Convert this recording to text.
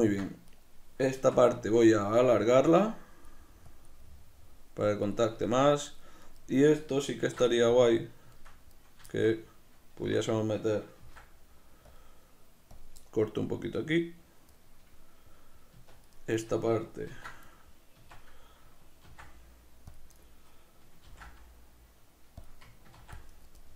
Muy bien. Esta parte voy a alargarla para que contacte más. Y esto sí que estaría guay que pudiésemos meter. Corto un poquito aquí. Esta parte